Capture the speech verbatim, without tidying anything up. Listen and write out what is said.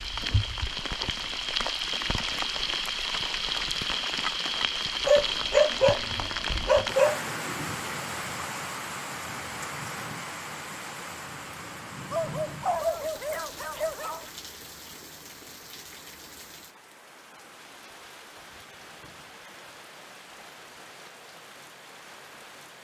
(no speech)